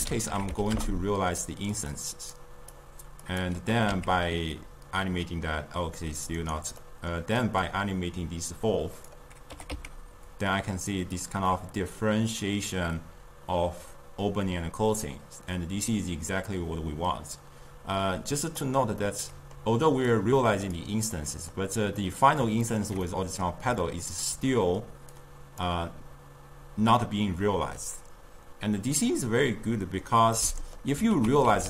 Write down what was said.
this case, I'm going to realize the instances, and then by animating that, okay, still not. Then by animating this evolve, then I can see this kind of differentiation of opening and closing, and this is exactly what we want. Just to note that although we are realizing the instances, but the final instance with all this kind of pedal is still not being realized. And this is very good because if you realize